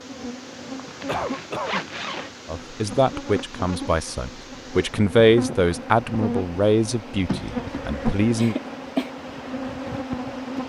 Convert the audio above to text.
is that which comes by sight, which conveys those admirable rays of beauty and pleasing